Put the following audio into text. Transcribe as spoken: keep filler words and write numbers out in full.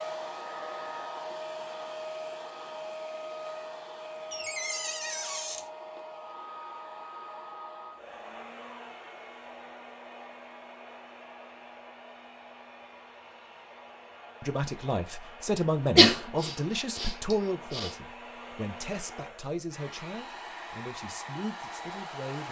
Dramatic life, set among many, of delicious pictorial quality, when Tess baptizes her child, and when she smooths its little grave